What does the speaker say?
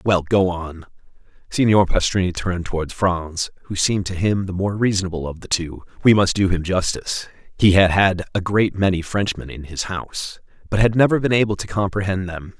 Well, go on. Signor Pastrini turned towards Franz, who seemed to him the more reasonable of the two. We must do him justice. He had had a great many Frenchmen in his house, but had never been able to comprehend them.